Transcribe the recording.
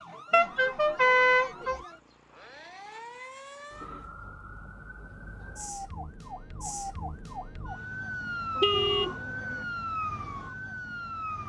(no speech)